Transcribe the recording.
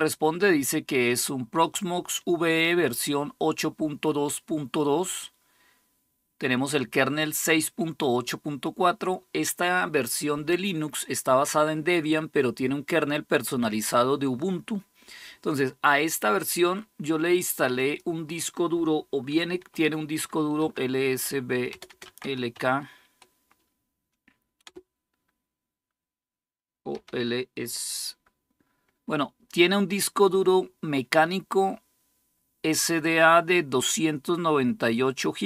responde, dice que es un Proxmox VE versión 8.2.2. Tenemos el kernel 6.8.4. Esta versión de Linux está basada en Debian, pero tiene un kernel personalizado de Ubuntu. Entonces, a esta versión yo le instalé un disco duro, o bien tiene un disco duro LSBLK o LS. Bueno, tiene un disco duro mecánico SDA de 298 GB.